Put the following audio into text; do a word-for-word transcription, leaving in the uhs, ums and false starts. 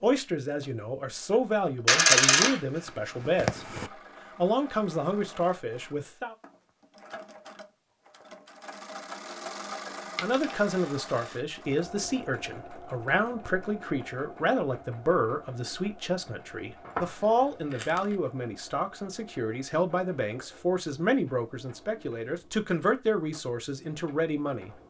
Oysters, as you know, are so valuable that we reared them in special beds. Along comes the hungry starfish with thousands. Another cousin of the starfish is the sea urchin, a round, prickly creature rather like the burr of the sweet chestnut tree. The fall in the value of many stocks and securities held by the banks forces many brokers and speculators to convert their resources into ready money.